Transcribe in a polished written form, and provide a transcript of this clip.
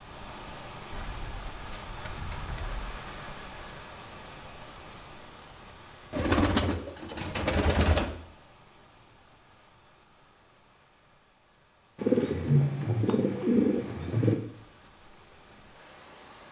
(no speech)